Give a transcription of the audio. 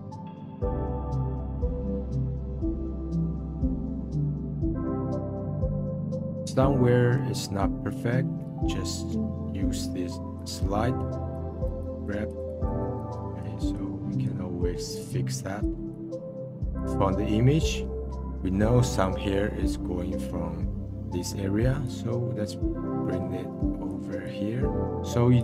Somewhere it's not perfect, just use this slide grab. Okay, so we can always fix that. From the image, we know some hair is going from this area, so let's bring it over here. So you